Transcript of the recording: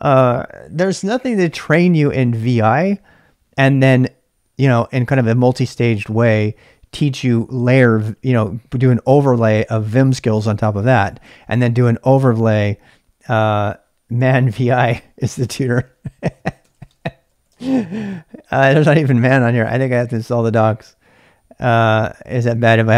there's nothing to train you in VI and then, you know, in kind of a multi-staged way, teach you layer, you know, do an overlay of Vim skills on top of that, and then do an overlay, man VI is the tutor. There's not even man on here. I think I have to install the docs. Is that bad if I